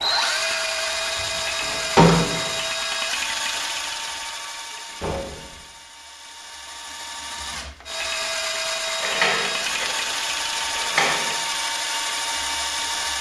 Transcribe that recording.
(no speech)